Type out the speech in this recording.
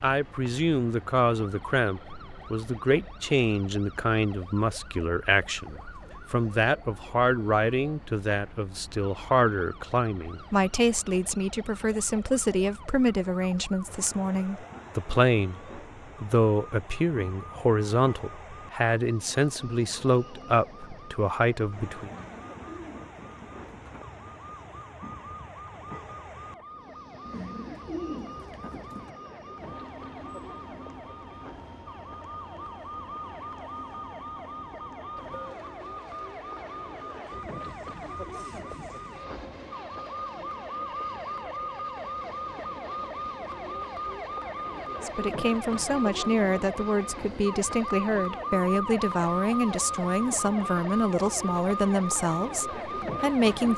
I presume the cause of the cramp was the great change in the kind of muscular action, from that of hard riding to that of still harder climbing. My taste leads me to prefer the simplicity of primitive arrangements this morning. The plane, though appearing horizontal, had insensibly sloped up to a height of between. But it came from so much nearer that the words could be distinctly heard, variably devouring and destroying some vermin a little smaller than themselves, and making